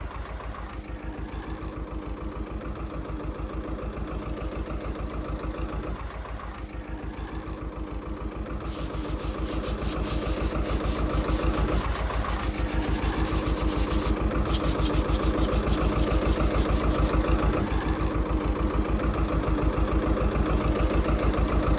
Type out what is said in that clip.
(no speech)